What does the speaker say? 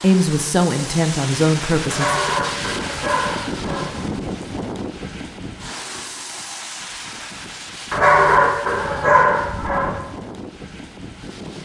Ames was so intent on his own purposes.